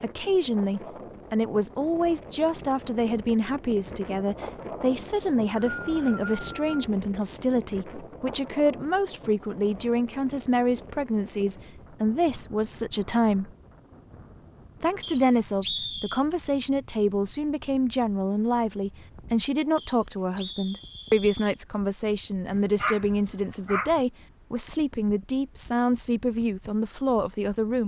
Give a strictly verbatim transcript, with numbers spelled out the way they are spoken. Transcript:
Occasionally, and it was always just after they had been happiest together, they suddenly had a feeling of estrangement and hostility, which occurred most frequently during Countess Mary's pregnancies, and this was such a time. Thanks to Denísov, the conversation at table soon became general and lively, and she did not talk to her husband. The previous night's conversation and the disturbing incidents of the day were sleeping the deep, sound sleep of youth on the floor of the other room.